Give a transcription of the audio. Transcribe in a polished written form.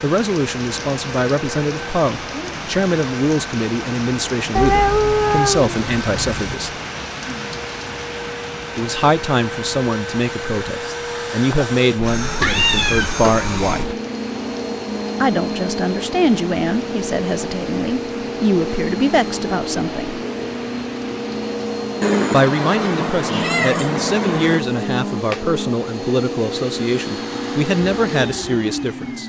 The resolution is sponsored by Representative Pang, chairman of the Rules Committee and administration leader, himself an anti-suffragist. It was high time for someone to make a protest, and you have made one that has been heard far and wide. I don't just understand you, Anne, he said hesitatingly. You appear to be vexed about something. By reminding the President that in the 7 years and a half of our personal and political association, we had never had a serious difference.